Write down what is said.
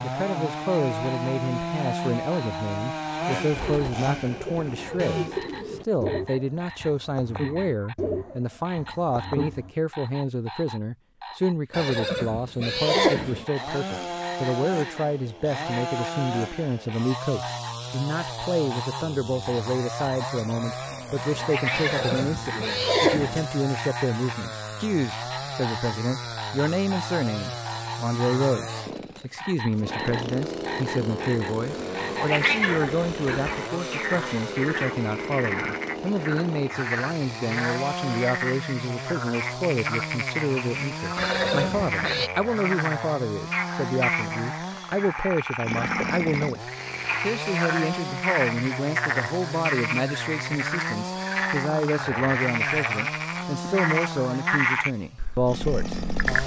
The cut of his clothes would have made him pass for an elegant man, if those clothes had not been torn to shreds. Still, they did not show signs of wear, and the fine cloth beneath the careful hands of the prisoner soon recovered its gloss, and the parts stitched were still perfect, for the wearer tried his best to make it assume the appearance of a new coat. Do not play with the thunderbolt they have laid aside for a moment, but which they can take up again instantly, if you attempt to intercept their movements. "Excuse," said the President, "your name and surname?" "Andre Rose." "Excuse me, Mr. President," he said in a clear voice, "but I see you are going to adopt a course of questions through which I cannot follow you." Some of the inmates of the lion's den were watching the operations of the prisoner's toilet with considerable interest. "My father! I will know who my father is," said the obstinate youth. "I will perish if I must, but I will know it." Scarcely had he entered the hall when he glanced at the whole body of magistrates and assistants. His eye rested longer on the President, and still more so on the King's attorney. "Of all sorts."